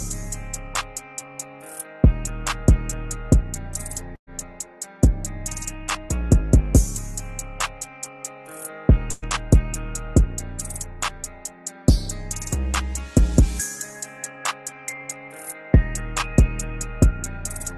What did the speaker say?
(no speech)